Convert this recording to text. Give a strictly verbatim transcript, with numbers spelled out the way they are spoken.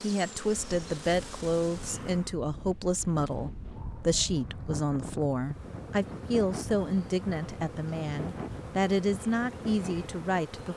He had twisted the bedclothes into a hopeless muddle. The sheet was on the floor. I feel so indignant at the man that it is not easy to write the